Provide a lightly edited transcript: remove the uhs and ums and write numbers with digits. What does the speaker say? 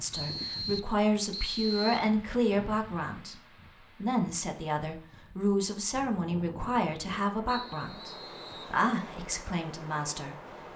requires a pure and clear background. Then, said the other, rules of ceremony require to have a background. Ah, exclaimed the master,